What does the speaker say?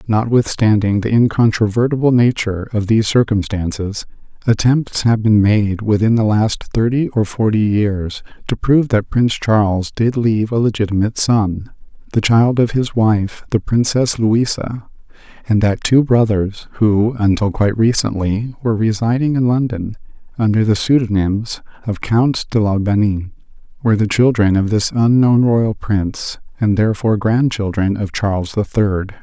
Notwithstanding the incontrovertible nature of these circumstances, attempts have been made within the last 30 or 40 years to prove that Prince Charles did leave a legitimate son, the child of his wife, the Princess Louisa, and that 2 brothers who, until quite recently, were residing in London under the pseudonyms of Counts de l'Albanie, were the children of this unknown royal prince, and therefore grandchildren of Charles III.